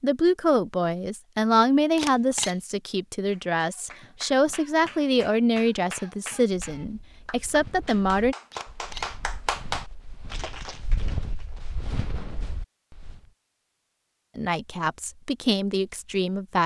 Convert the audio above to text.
The Blue Coat Boys, and long may they have the sense to keep to their dress, show us exactly the ordinary dress of the citizen, except that the modern nightcaps became the extreme of fashion.